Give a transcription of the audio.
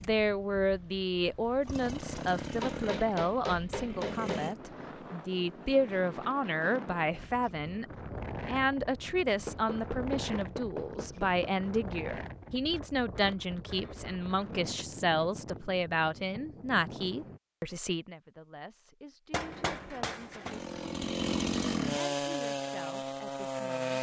There were the Ordnance of Philip le Bel on single combat, the Theatre of Honor by Favin, and a treatise on the permission of duels by Andiguier. He needs no dungeon keeps and monkish cells to play about in, not he. Courtesy, nevertheless, is due to the presence of his